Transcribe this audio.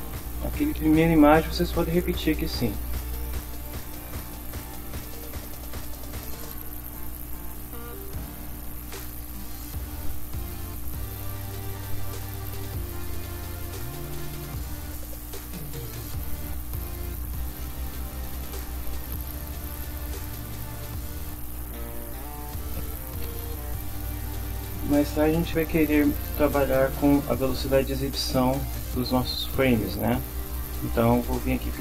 Aquele primeira imagem vocês podem repetir aqui sim. Mais tarde a gente vai querer trabalhar com a velocidade de exibição dos nossos frames, né? Então vou vir aqui